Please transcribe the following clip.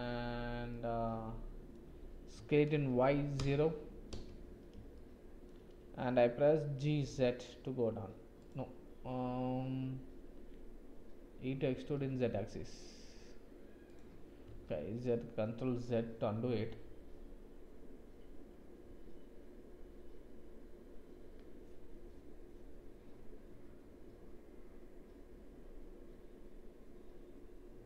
and skeleton Y0, and I press GZ to go down. No, E to extrude in Z axis. Okay, Z, Control Z to undo it.